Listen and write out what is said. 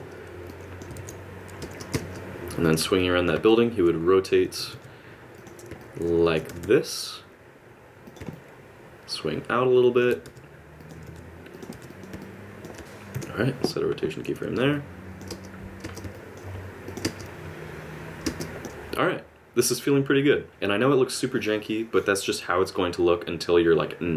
And then swinging around that building, he would rotate like this, swing out a little bit. Alright, set a rotation keyframe there. Alright, this is feeling pretty good. And I know it looks super janky, but that's just how it's going to look until you're like